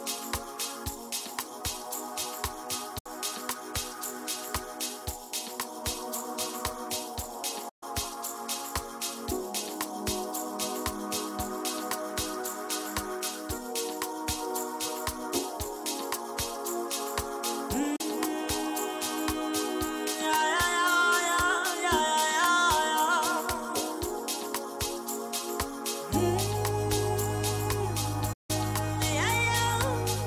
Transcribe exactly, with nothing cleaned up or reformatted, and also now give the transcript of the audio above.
(no speech)